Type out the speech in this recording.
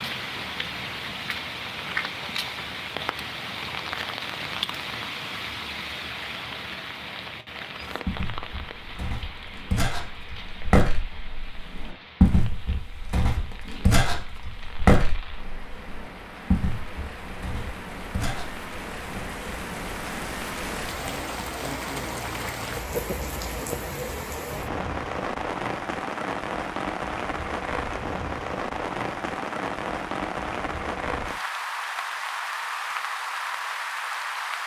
(no speech)